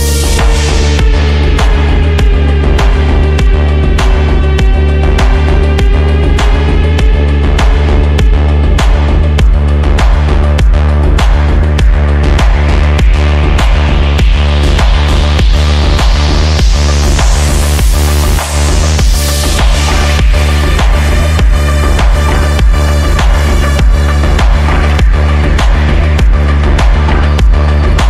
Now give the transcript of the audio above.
(no speech)